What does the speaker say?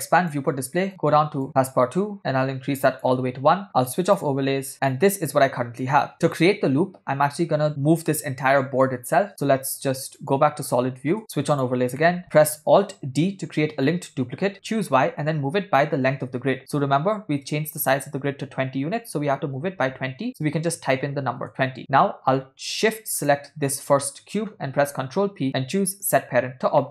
expand viewport display, go down to taskbar 2 and I'll increase that all the way to 1. I'll switch off overlays and this is what I currently have. To create the loop, I'm actually gonna move this entire board itself. So let's just go back to solid view, switch on overlays again, press Alt D to create a linked duplicate, choose Y and then move it by the length of the grid. So remember, we changed the size of the grid to 20 units, so we have to move it by 20. So we can just type in the number 20. Now I'll shift select this first cube and press Ctrl P and choose set parent to object.